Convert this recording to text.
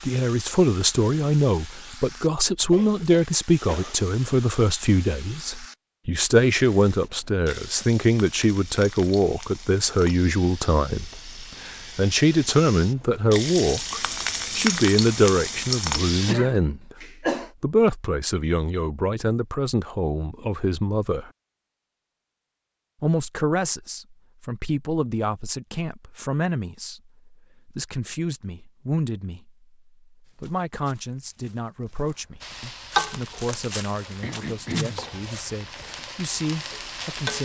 The air is full of the story, I know, but gossips will not dare to speak of it to him for the first few days." Eustacia went upstairs, thinking that she would take a walk at this her usual time, and she determined that her walk should be in the direction of Broom's End, the birthplace of young Yeobright and the present home of his mother. Almost caresses from people of the opposite camp, from enemies. This confused me, wounded me. But my conscience did not reproach me. In the course of an argument with Dostoevsky, he said, "You see, I can say